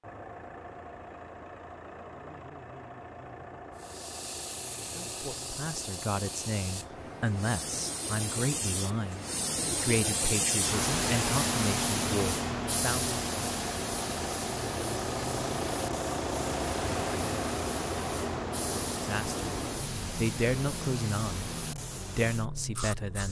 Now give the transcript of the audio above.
What plaster got its name, unless I'm greatly lying. Created patriotism and confirmation of war, founded. Disaster. They dared not close an eye, dare not see better than